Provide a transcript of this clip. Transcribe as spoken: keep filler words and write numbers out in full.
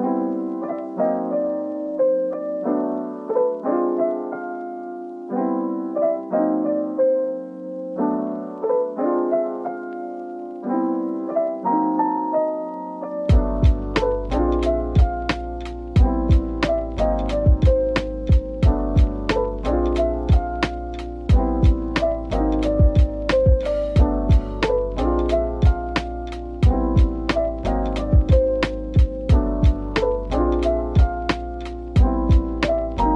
(no speech)